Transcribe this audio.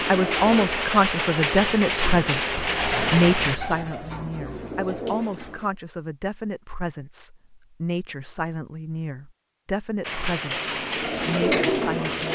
I was almost conscious of a definite presence, nature silently near. I was almost conscious of a definite presence, nature silently near. Definite presence, nature silently near.